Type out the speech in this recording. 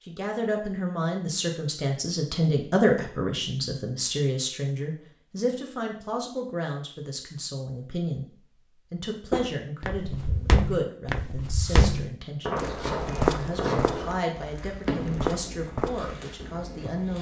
She gathered up in her mind the circumstances attending other apparitions of the mysterious stranger, as if to find plausible grounds for this consoling opinion, and took pleasure in crediting him with good rather than sinister intentions. Her husband replied by a deprecating gesture of horror which caused the unknown